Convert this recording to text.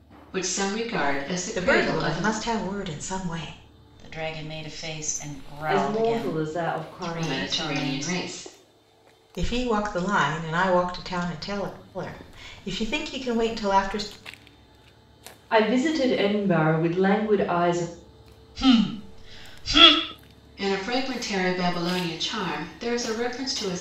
which some regard as the cradle of must have word in some way. The dragon made a face and growled again. As mortal as that of the Mediterranean race. If he walked the line and I walk to town and tell her, if you think you can wait until after... I visited Edinburgh with languid eyes of... In a fragmentary Babylonian charm, there is a reference to a